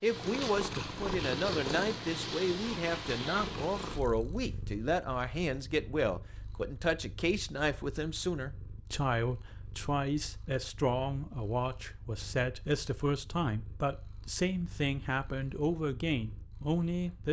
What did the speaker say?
If we was to put in another night this way, we'd have to knock off for a week to let our hands get well. Couldn't touch a case knife with them sooner. Child, twice as strong a watch was set as the first time, but the same thing happened over again, only this